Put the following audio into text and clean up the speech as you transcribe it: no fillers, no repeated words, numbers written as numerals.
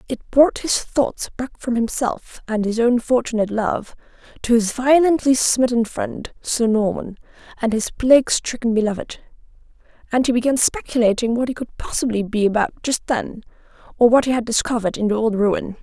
It brought his thoughts back from himself and his own fortunate love to his violently smitten friend, Sir Norman, and his plague-stricken beloved, and he began speculating what he could possibly be about just then, or what he had discovered in the old ruin.